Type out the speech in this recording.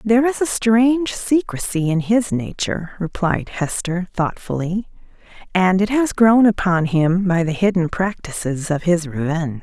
"There is a strange secrecy in his nature," replied Hester thoughtfully, "and it has grown upon him by the hidden practices of his revenge.